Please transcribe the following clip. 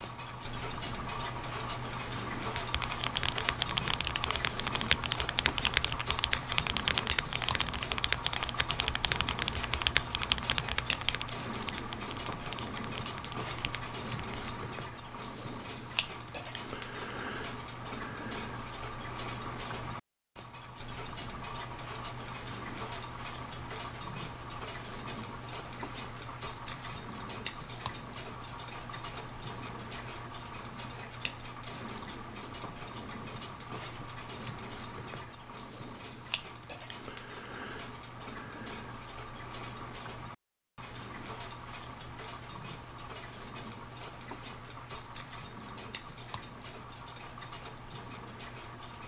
(no speech)